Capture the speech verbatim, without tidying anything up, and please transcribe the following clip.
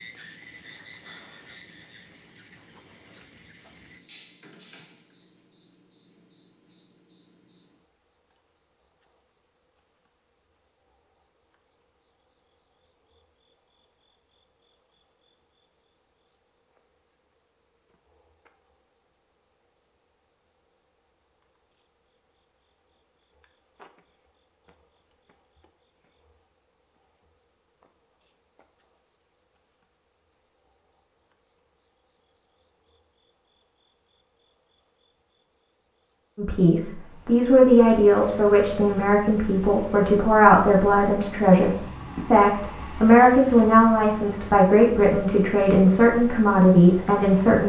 In peace, these were the ideals for which the American people were to pour out their blood and treasure. In fact, Americans were now licensed by Great Britain to trade in certain commodities and in certain